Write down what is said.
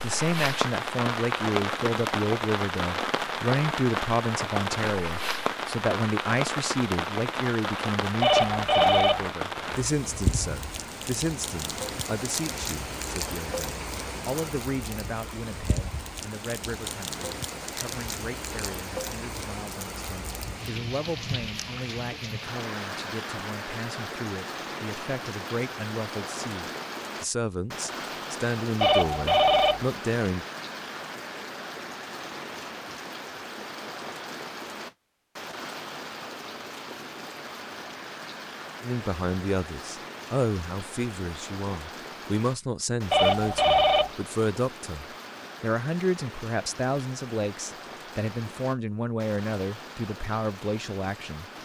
The same action that formed Lake Erie filled up the old Riverdale, running through the province of Ontario, so that when the ice receded, Lake Erie became the new channel for the old river. This instant, sir, this instant, I beseech you, said the old lady. All of the region about Winnipeg and the Red River country, covering great areas of hundreds of miles in extent, is a level plain only lacking the coloring to give to one passing through it the effect of a great unruffled sea. The servants, standing in the doorway, not daring behind the others. Oh, how feverish you are. We must not send for a notary, but for a doctor. There are hundreds and perhaps thousands of lakes that have been formed in one way or another through the power of glacial action.